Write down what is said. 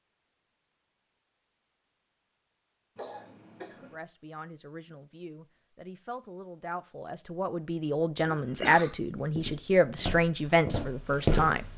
it progressed beyond his original view that he felt a little doubtful as to what would be the old gentleman's attitude when he should hear of the strange events for the first time